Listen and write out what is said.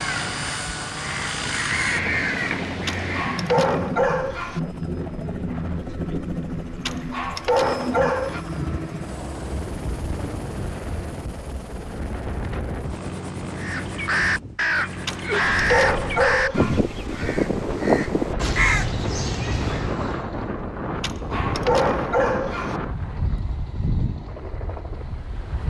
(no speech)